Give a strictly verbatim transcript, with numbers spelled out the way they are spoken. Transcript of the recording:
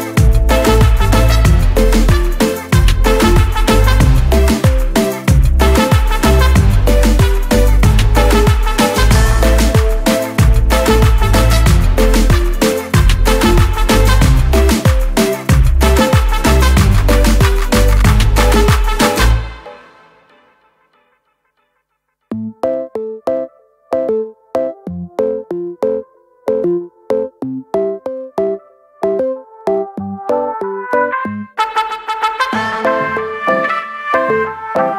(no speech)